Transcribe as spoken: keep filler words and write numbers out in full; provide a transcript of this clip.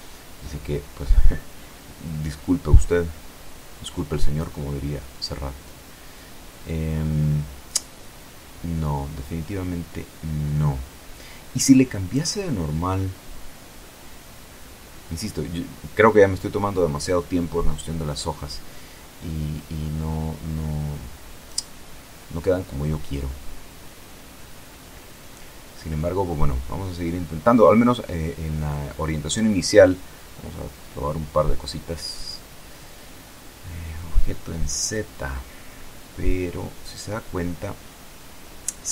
Dice que, pues, disculpe usted, disculpe el señor, como diría Serrat. Eh, no, definitivamente no. Y si le cambiase de normal, insisto, yo creo que ya me estoy tomando demasiado tiempo en la cuestión de las hojas y, y no, no, no quedan como yo quiero. Sin embargo, pues bueno, vamos a seguir intentando, al menos eh, en la orientación inicial. Vamos a probar un par de cositas. Eh, objeto en Z, pero si se da cuenta,